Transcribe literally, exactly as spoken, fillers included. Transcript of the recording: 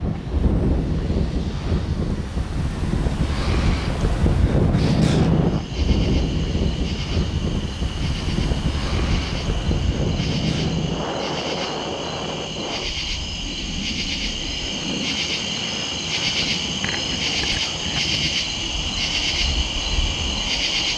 (no speech)